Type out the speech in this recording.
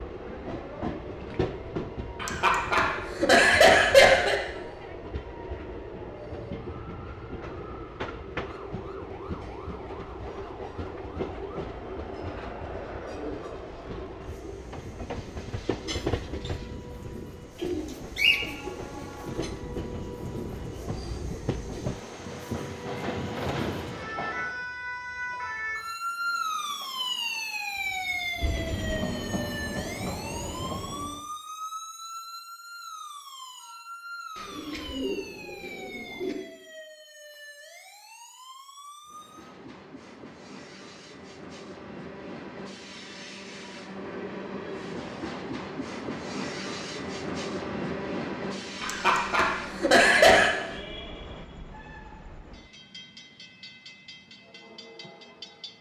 (no speech)